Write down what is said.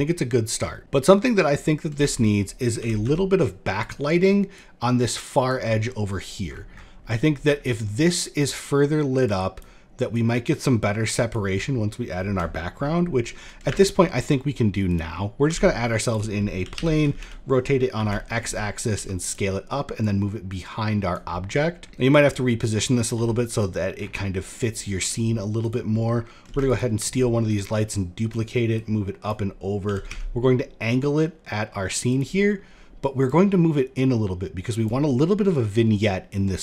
I think it's a good start. But something that I think that this needs is a little bit of backlighting on this far edge over here. I think that if this is further lit up, that we might get some better separation once we add in our background, which at this point I think we can do now. We're just going to add ourselves in a plane, rotate it on our x-axis and scale it up, and then move it behind our object. And you might have to reposition this a little bit so that it kind of fits your scene a little bit more. We're going to go ahead and steal one of these lights and duplicate it, move it up and over. We're going to angle it at our scene here, but we're going to move it in a little bit because we want a little bit of a vignette in this